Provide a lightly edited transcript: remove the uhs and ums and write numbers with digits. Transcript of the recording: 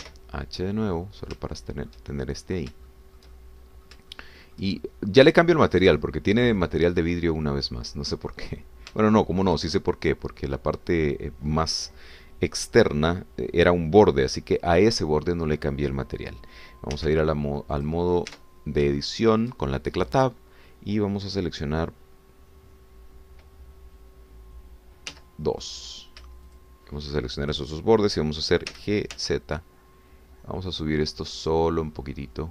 H de nuevo, solo para tener este ahí. Y ya le cambio el material, porque tiene material de vidrio una vez más, no sé por qué. Bueno, no, ¿cómo no? Sí sé por qué, porque la parte más externa era un borde, así que a ese borde no le cambié el material. Vamos a ir al modo de edición con la tecla Tab y vamos a seleccionar 2. Vamos a seleccionar esos dos bordes y vamos a hacer GZ. Vamos a subir esto solo un poquitito.